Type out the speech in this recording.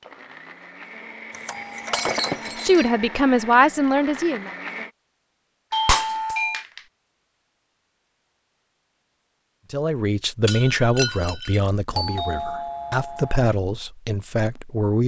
She would have become as wise and learned as you. Until I reached the main traveled route beyond the Columbia River. Half the paddles, in fact, were we